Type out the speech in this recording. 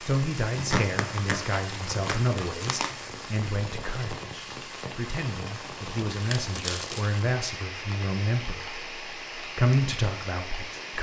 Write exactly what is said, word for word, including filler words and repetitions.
So he died scared and disguised himself in other ways, and went to Carthage, pretending that he was a messenger or ambassador from the Roman Emperor, coming to talk about peace.